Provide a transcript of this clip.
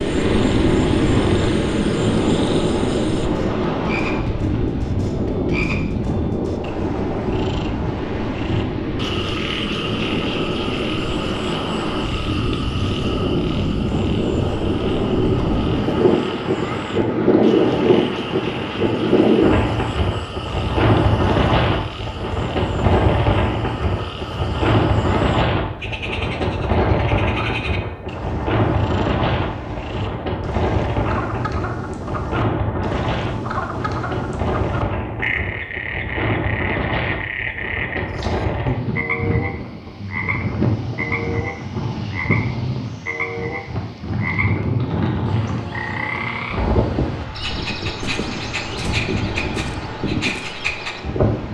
(no speech)